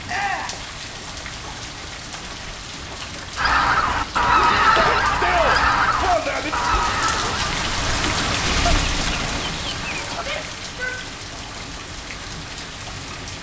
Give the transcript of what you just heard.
(no speech)